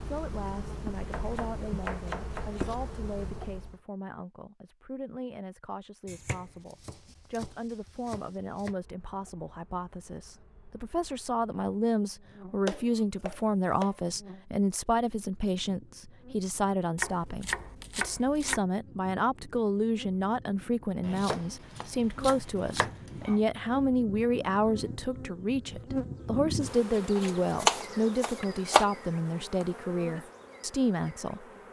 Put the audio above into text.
So at last, when I could hold out no longer, I resolved to lay the case before my uncle as prudently and as cautiously as possible, just under the form of an almost impossible hypothesis. The professor saw that my limbs were refusing to perform their office, and in spite of his impatience, he decided on stopping. Its snowy summit, by an optical illusion not unfrequent in mountains, seemed close to us, and yet how many weary hours it took to reach it. The horses did their duty well. No difficulty stopped them in their steady career. Steam axle.